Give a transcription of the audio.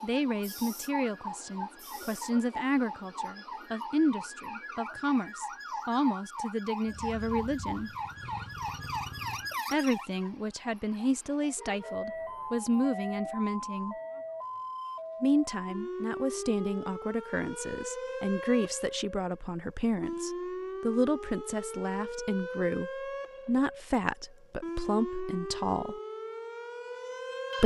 They raised material questions, questions of agriculture, of industry, of commerce, almost to the dignity of a religion. Everything which had been hastily stifled was moving and fermenting. Meantime, notwithstanding awkward occurrences and griefs that she brought upon her parents, the little princess laughed and grew, not fat, but plump and tall.